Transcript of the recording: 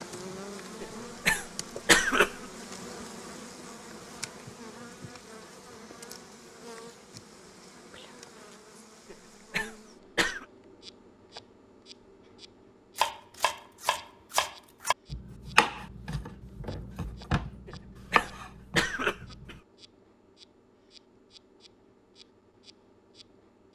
(no speech)